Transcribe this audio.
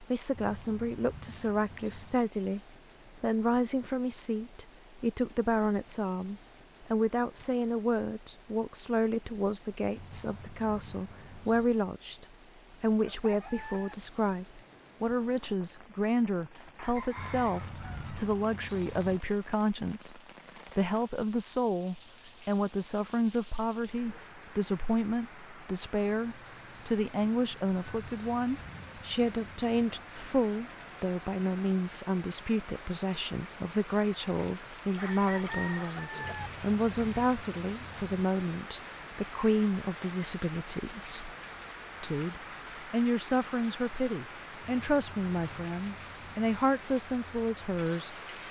Mr. Glastonbury looked at Sir Ratcliffe steadily; then rising from his seat he took the baronet's arm, and without saying a word walked slowly towards the gates of the castle where he lodged, and which we have before described. What are riches, grandeur, health itself, to the luxury of a pure conscience, the health of the soul, and what the sufferings of poverty, disappointment, despair, to the anguish of an afflicted one? She had obtained full, though by no means undisputed, possession of the great hall in the Marylebone Road, and was undoubtedly, for the moment, the queen of the disabilities. And your sufferings her pity. And trust me, my friend, in a heart so sensible as hers,